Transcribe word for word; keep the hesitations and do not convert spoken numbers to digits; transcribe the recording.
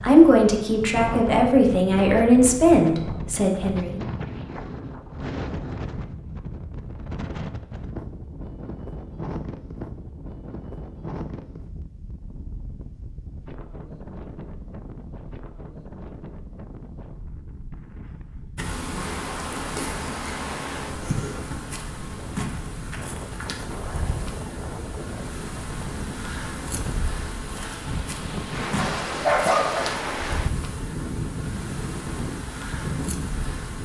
I'm going to keep track of everything I earn and spend, said Henry.